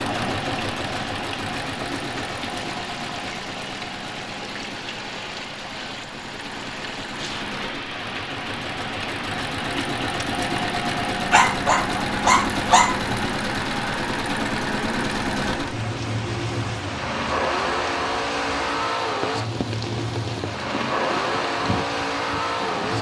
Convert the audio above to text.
(no speech)